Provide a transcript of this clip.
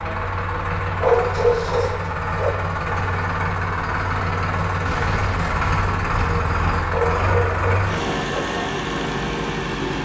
(no speech)